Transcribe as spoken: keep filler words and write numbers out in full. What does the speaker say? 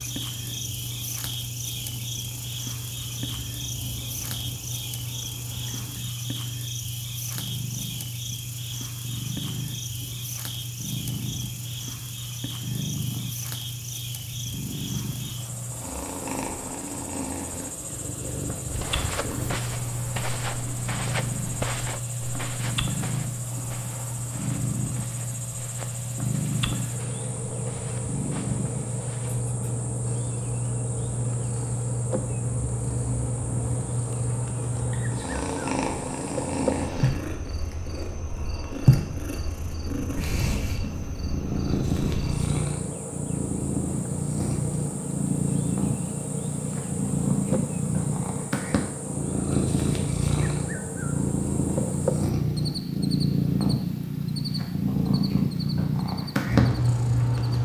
(no speech)